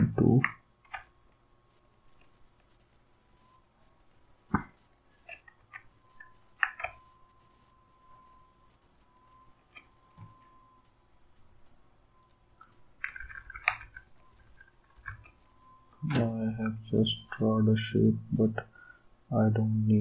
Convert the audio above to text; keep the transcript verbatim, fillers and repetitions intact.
two. Now I have just drawn a shape, but I don't need